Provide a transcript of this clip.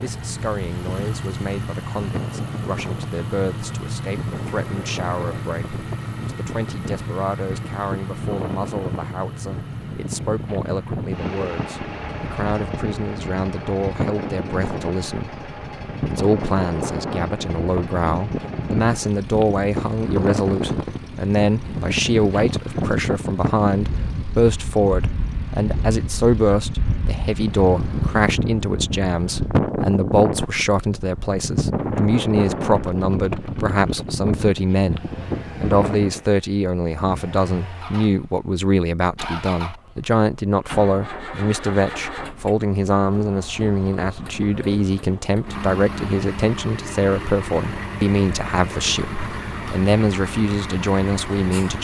This scurrying noise was made by the convicts rushing to their berths to escape the threatened shower of grape. To the 20 desperadoes cowering before the muzzle of the howitzer, it spoke more eloquently than words. The crowd of prisoners round the door held their breath to listen. "It's all planned," says Gabbett in a low growl. The mass in the doorway hung irresolute, and then, by sheer weight of pressure from behind, burst forward, and as it so burst, the heavy door crashed into its jambs, and the bolts were shot into their places. The mutineers proper numbered perhaps some 30 men, and of these 30 only half a dozen knew what was really about to be done. The giant did not follow, and Mr. Vetch, folding his arms and assuming an attitude of easy contempt, directed his attention to Sarah Purfoy. "We mean to have the ship, and them as refuses to join us we mean to